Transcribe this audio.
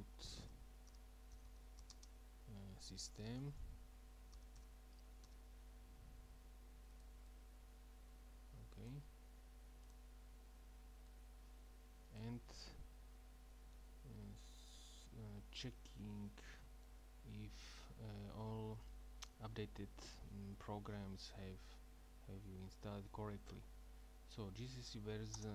système. Okay, and checking if all updated programs have you installed correctly. So GCC version